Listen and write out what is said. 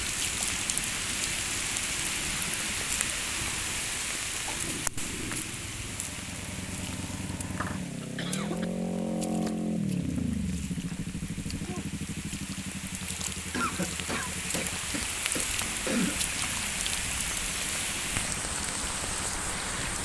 (no speech)